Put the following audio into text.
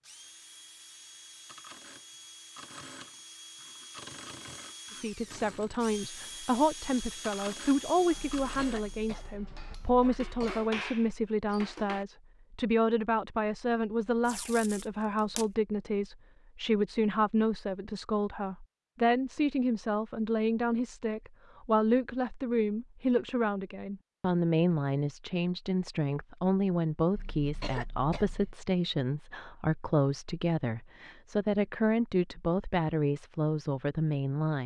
Defeated several times, a hot-tempered fellow who would always give you a handle against him, poor Mrs. Tulliver went submissively downstairs. To be ordered about by a servant was the last remnant of her household dignities. She would soon have no servant to scold her. Then, seating himself and laying down his stick, while Luke left the room, he looked around again. On the main line is changed in strength only when both keys at opposite stations are closed together, so that a current due to both batteries flows over the main line.